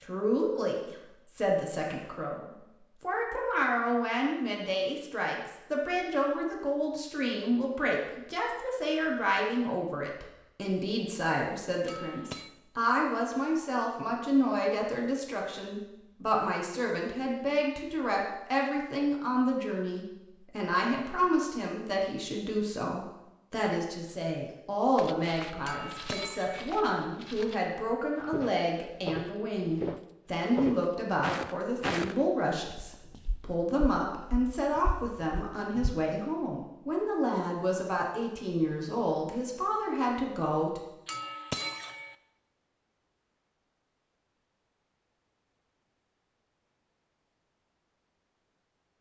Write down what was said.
"Truly," said the second crow, "for to morrow when midday strikes the bridge over the gold stream will break just as they are driving over it." "Indeed, sire," said the prince, "I was myself much annoyed at their destruction, but my servant had begged to direct everything on the journey, and I had promised him that he should do so." That is to say, all the magpies except one who had broken a leg and a wing. Then he looked about for the 3 bulrushes, pulled them up, and set off with them on his way home. When the lad was about 18 years old his father had to go